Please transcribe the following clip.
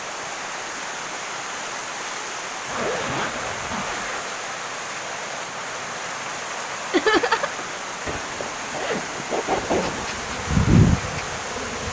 (no speech)